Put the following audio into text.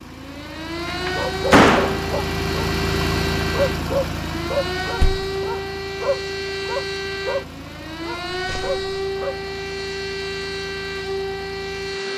(no speech)